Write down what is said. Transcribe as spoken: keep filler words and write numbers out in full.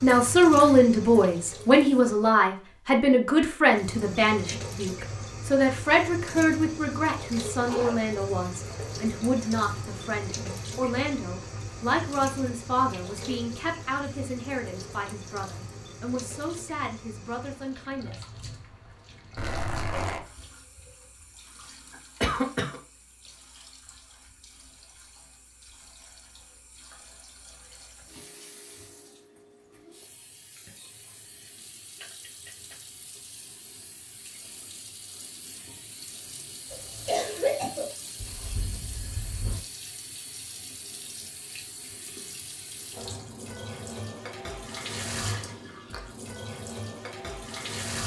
Now Sir Rowland de Boys, when he was alive, had been a good friend to the banished Duke, so that Frederick heard with regret whose son Orlando was, and would not befriend him. Orlando, like Rosalind's father, was being kept out of his inheritance by his brother, and was so sad at his brother's unkindness.